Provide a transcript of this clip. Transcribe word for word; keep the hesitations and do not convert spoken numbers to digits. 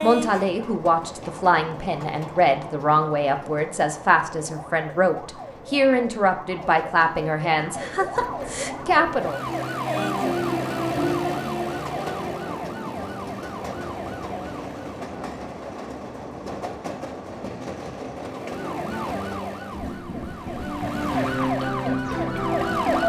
Montalais, who watched the flying pen and read the wrong way upwards as fast as her friend wrote, here interrupted by clapping her hands. Capital.